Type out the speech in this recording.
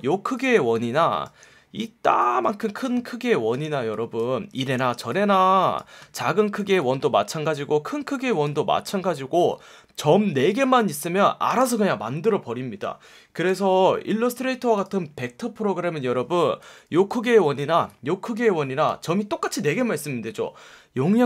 요 크기의 원이나 이따만큼 큰 크기의 원이나 여러분 이래나 저래나 작은 크기의 원도 마찬가지고 큰 크기의 원도 마찬가지고 점 4개만 있으면 알아서 그냥 만들어 버립니다. 그래서 일러스트레이터와 같은 벡터 프로그램은 여러분 요 크기의 원이나 요 크기의 원이나 점이 똑같이 4개만 있으면 되죠. 용량